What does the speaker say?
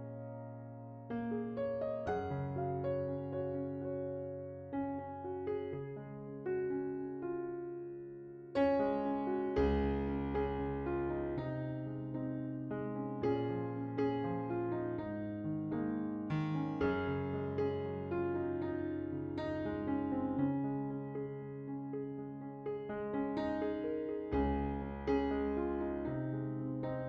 (no speech)